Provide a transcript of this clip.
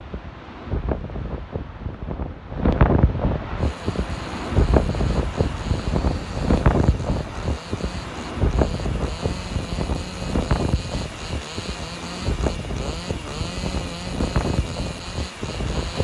(no speech)